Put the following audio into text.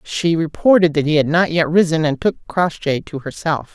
She reported that he had not yet risen and took Crossjay to herself.